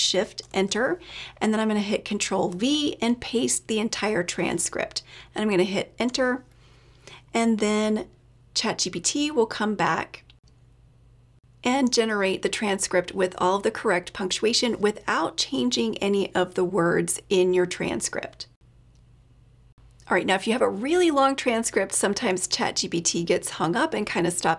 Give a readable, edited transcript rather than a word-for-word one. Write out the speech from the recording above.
Shift Enter, and then I'm going to hit Control V and paste the entire transcript. And I'm going to hit Enter, and then ChatGPT will come back and generate the transcript with all of the correct punctuation without changing any of the words in your transcript. All right, now if you have a really long transcript, sometimes ChatGPT gets hung up and kind of stops